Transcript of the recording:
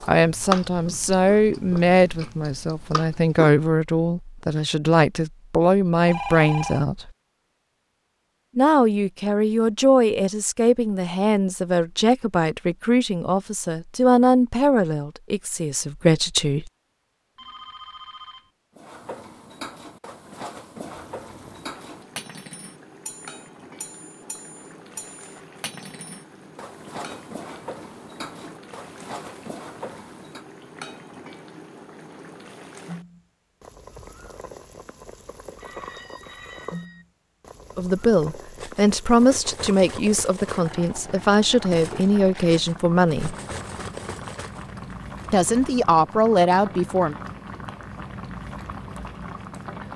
I am sometimes so mad with myself when I think over it all that I should like to blow my brains out. Now you carry your joy at escaping the hands of a Jacobite recruiting officer to an unparalleled excess of gratitude. Of the bill, and promised to make use of the contents if I should have any occasion for money. Doesn't the opera let out before?